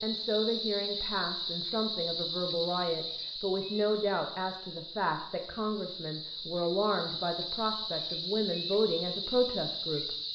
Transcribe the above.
And so the hearing passed in something of a verbal riot, but with no doubt as to the fact that congressmen were alarmed by the prospect of women voting as a protest group.